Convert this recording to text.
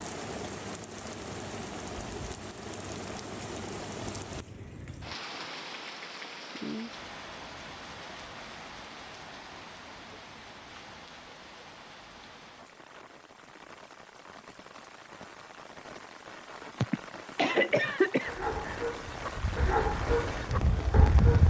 Mm.